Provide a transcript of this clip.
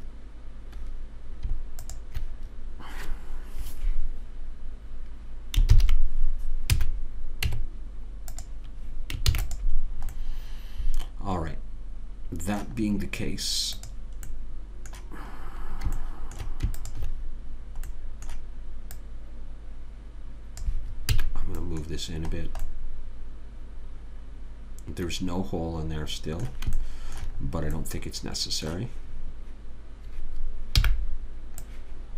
All right, that being the case, I'm going to move this in a bit. There's no hole in there still, but I don't think it's necessary.